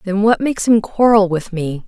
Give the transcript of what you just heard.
Then what makes him quarrel with me?